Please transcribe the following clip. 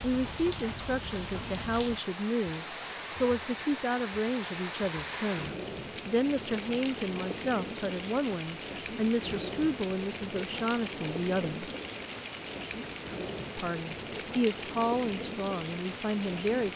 We received instructions as to how we should move so as to keep out of range of each other's guns. Then Mr. Haynes and myself started one way, and Mr. Struble and Mrs. O'Shaughnessy the other. Party. He is tall and strong, and we find him very